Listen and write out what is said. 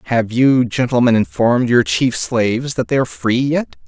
Have you, gentlemen, informed your chief slaves that they are free yet?